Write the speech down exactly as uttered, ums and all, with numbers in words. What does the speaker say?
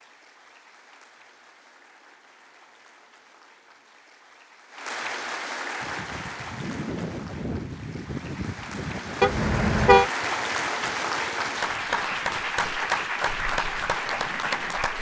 (no speech)